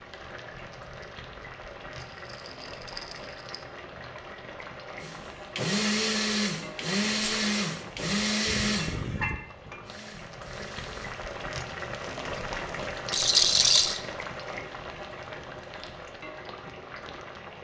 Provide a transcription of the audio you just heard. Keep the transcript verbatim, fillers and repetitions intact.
(no speech)